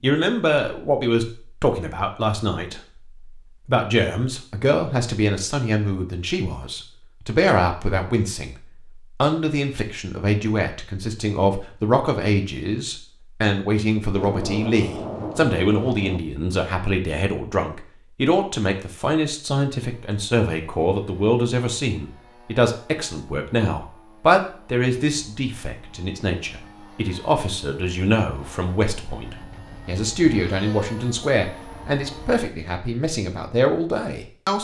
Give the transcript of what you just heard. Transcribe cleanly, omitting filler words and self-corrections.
You remember what we was talking about last night? About germs? A girl has to be in a sunnier mood than she was, to bear up without wincing, under the infliction of a duet consisting of The Rock of Ages and Waiting for the Robert E. Lee. Some day when all the Indians are happily dead or drunk, it ought to make the finest scientific and survey corps that the world has ever seen. It does excellent work now, but there is this defect in its nature. It is officered, as you know, from West Point. He has a studio down in Washington Square, and is perfectly happy messing about there all day.